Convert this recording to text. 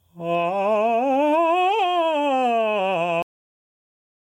(no speech)